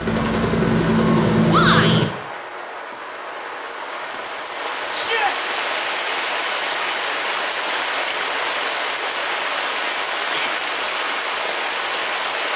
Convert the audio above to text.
Why? Shit!